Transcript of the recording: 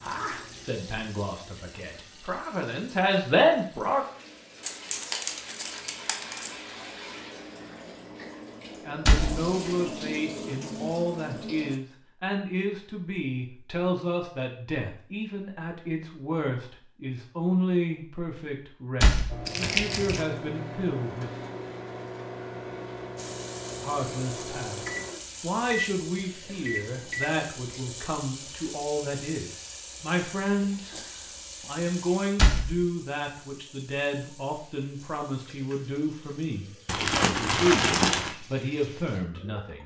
Ah, said Pangloss to Paquette. Providence has then brought... And the nobler faith in all that is and is to be tells us that death, even at its worst, is only perfect rest. The future has been filled with heartless past. Why should we fear that which will come to all that is? My friends, I am going to do that which the dead often promised he would do for me. But he affirmed nothing.